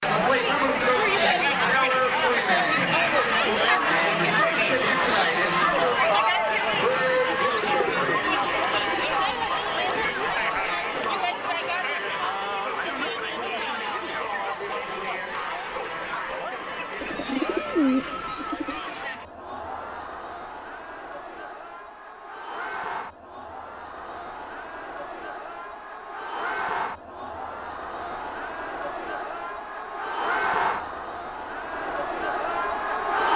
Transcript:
Wait, number 13, Keller Freeman.